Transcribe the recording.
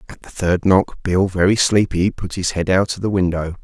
At the third knock, Bill, very sleepy, put his head out of the window.